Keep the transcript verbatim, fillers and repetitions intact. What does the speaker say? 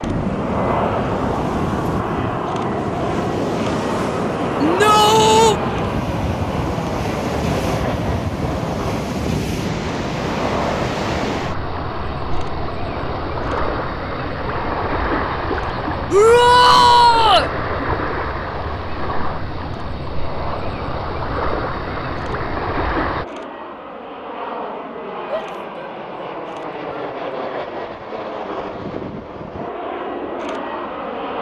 No!